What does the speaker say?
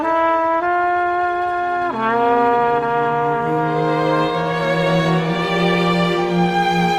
(no speech)